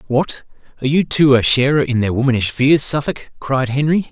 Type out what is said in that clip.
"What? Are you too a sharer in their womanish fears, Suffolk?" cried Henry.